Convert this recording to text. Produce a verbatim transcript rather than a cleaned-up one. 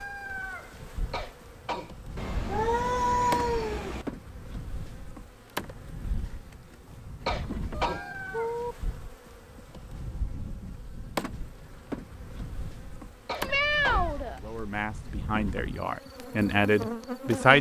Lower mast behind their yard and added, besides